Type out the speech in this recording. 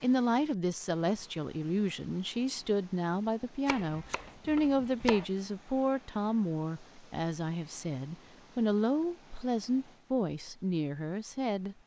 In the light of this celestial illusion she stood now by the piano, turning over the pages of poor Tom Moore, as I have said, when a low, pleasant voice near her said